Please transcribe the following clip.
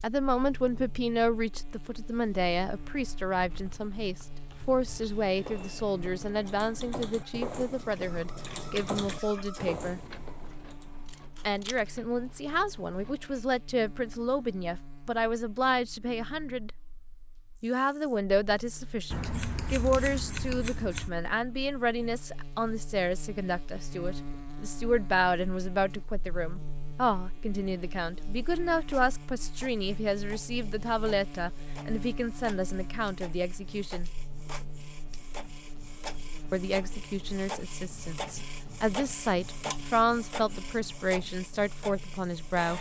At the moment when Peppino reached the foot of the Mandea, a priest arrived in some haste, forced his way through the soldiers, and advancing to the chief of the brotherhood, gave him a folded paper. "And your excellency has one, which was let to Prince Lobaniev, but I was obliged to pay 100. You have the window, that is sufficient. Give orders to the coachman, and be in readiness on the stairs to conduct us to it." The steward bowed and was about to quit the room. "Ah," continued the count, "be good enough to ask Pastrini if he has received the tavoletta, and if he can send us an account of the execution." For the executioner's assistance. At this sight, Franz felt the perspiration start forth upon his brow.